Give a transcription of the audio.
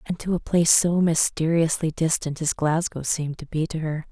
and to a place so mysteriously distant as Glasgow seemed to be to her.